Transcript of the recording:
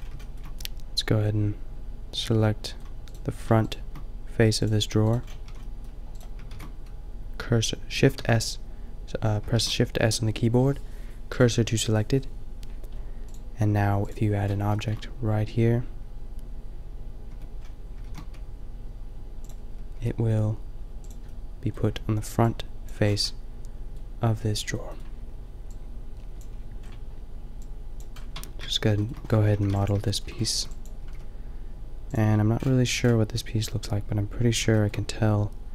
Let's go ahead and select the front face of this drawer. Cursor, Shift S, press Shift S on the keyboard, cursor to selected. And now if you add an object right here, it will be put on the front face of this drawer. Just go ahead and model this piece. And I'm not really sure what this piece looks like, but I'm pretty sure I can tell